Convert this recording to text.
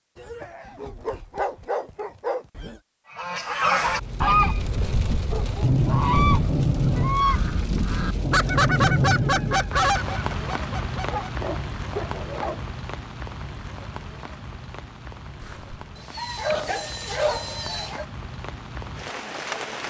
(no speech)